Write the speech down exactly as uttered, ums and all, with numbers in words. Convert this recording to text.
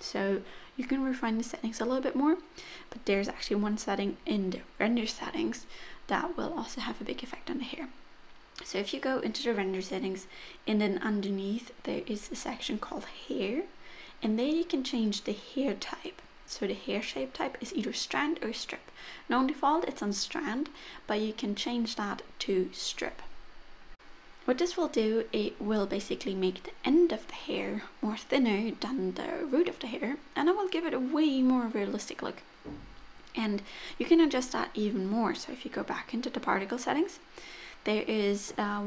So you can refine the settings a little bit more, but there's actually one setting in the render settings that will also have a big effect on the hair. So if you go into the render settings, and then underneath there is a section called hair, and there you can change the hair type. So the hair shape type is either strand or strip. Now on default it's on strand, but you can change that to strip. What this will do, it will basically make the end of the hair more thinner than the root of the hair, and it will give it a way more realistic look. And you can adjust that even more. So if you go back into the particle settings, there is uh,